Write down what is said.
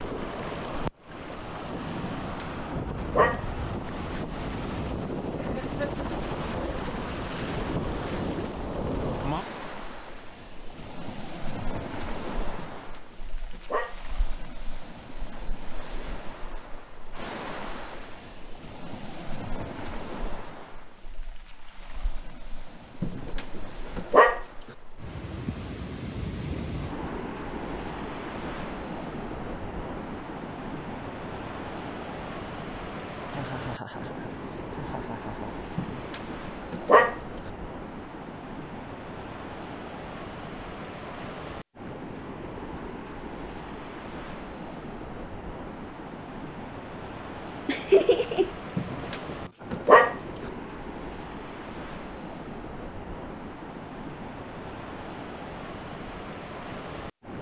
(no speech)